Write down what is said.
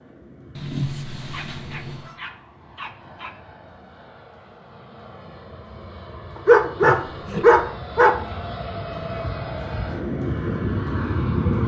(no speech)